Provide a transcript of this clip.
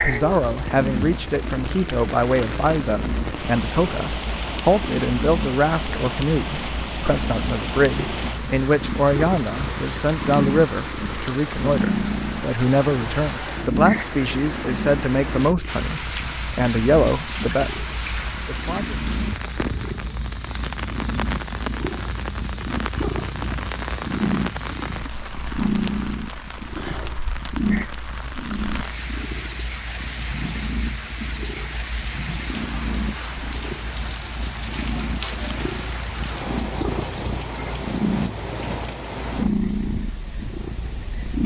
Pizarro, having reached it from Quito by way of Baiza and Coca, halted and built a raft or canoe, Prescott says a brig, in which Orellana was sent down the river to reconnoiter, but who never returned. The black species is said to make the most honey, and the yellow the best. The project